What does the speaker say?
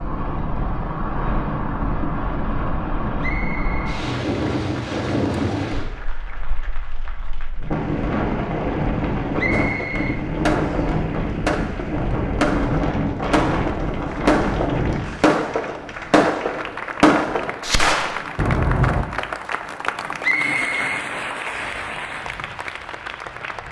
(no speech)